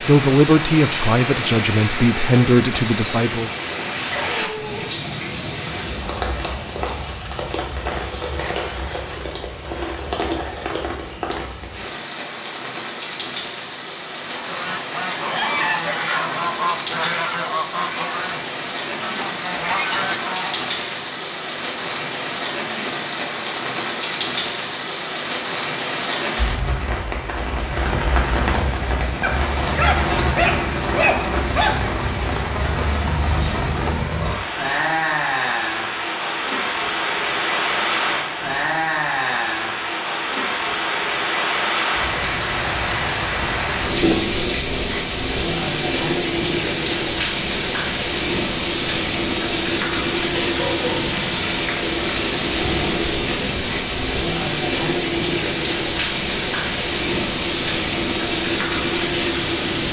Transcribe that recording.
though the liberty of private judgment be tendered to the disciple.